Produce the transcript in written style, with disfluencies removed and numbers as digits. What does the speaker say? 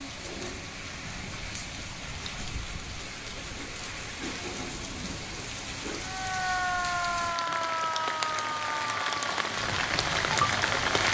(no speech)